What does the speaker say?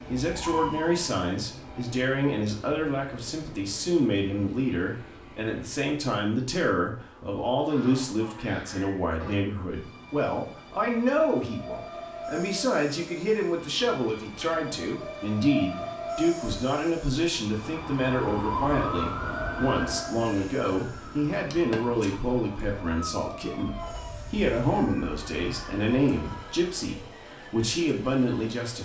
His extraordinary size, his daring, and his utter lack of sympathy soon made him the leader, and at the same time the terror, of all the loose lived cats in a wide neighborhood. "Well, I know he won't. And besides, you could hit him with the shovel if he tried to." Indeed, Duke was not in a position to think the matter over quietly. Once, long ago, he had been a roly-poly pepper and salt kitten. He had a home in those days, and a name, Gypsy, which he abundantly justified.